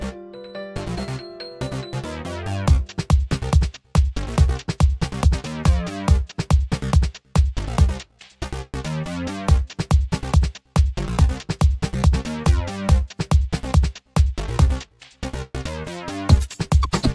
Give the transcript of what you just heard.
(no speech)